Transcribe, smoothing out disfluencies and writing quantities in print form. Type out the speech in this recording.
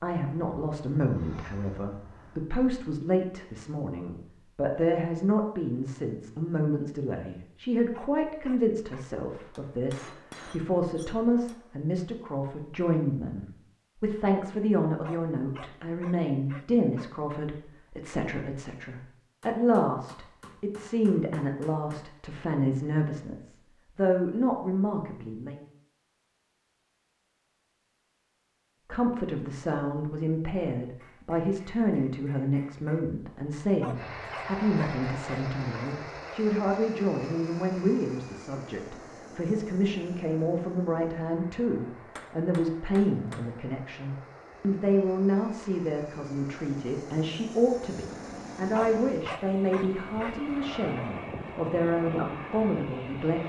I have not lost a moment, however. The post was late this morning, but there has not been since a moment's delay. She had quite convinced herself of this before Sir Thomas and Mr. Crawford joined them. With thanks for the honour of your note, I remain, dear Miss Crawford, etc., etc. At last, it seemed an at last to Fanny's nervousness, though not remarkably late. Comfort of the sound was impaired by his turning to her the next moment and saying, having nothing to say tomorrow, she would hardly join even when William was the subject, for his commission came all from the right hand too, and there was pain in the connection. They will now see their cousin treated as she ought to be, and I wish they may be heartily ashamed of their own abominable neglect